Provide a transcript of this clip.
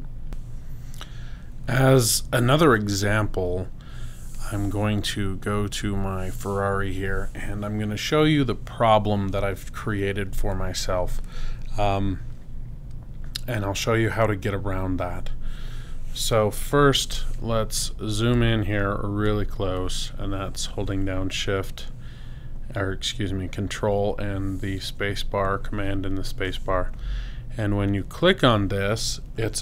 As another example, I'm going to go to my Ferrari here, and I'm going to show you the problem that I've created for myself, and I'll show you how to get around that. So first, let's zoom in here really close, and that's holding down Control and the space bar, Command and the space bar. And when you click on this, it's